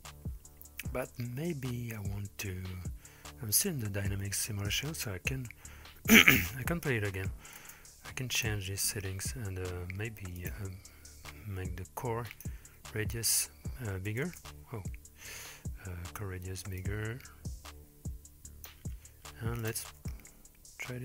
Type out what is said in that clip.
But maybe I want to. I'm still in the dynamic simulation, so I can I can play it again. I can change these settings and maybe make the core radius bigger. Oh, core radius bigger, and let's